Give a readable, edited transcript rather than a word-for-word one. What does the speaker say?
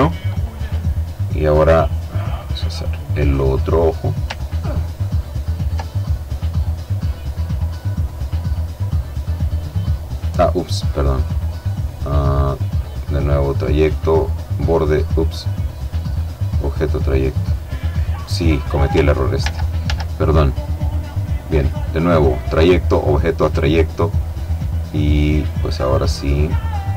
Y ahora vamos a hacer el otro ojo. Ups, perdón. De nuevo, trayecto, borde, ups, objeto, trayecto. Sí, cometí el error este. Perdón. Bien, de nuevo, trayecto, objeto a trayecto. Y pues ahora sí.